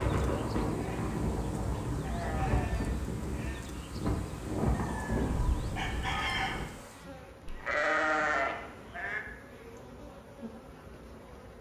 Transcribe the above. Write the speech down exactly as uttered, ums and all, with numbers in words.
(no speech)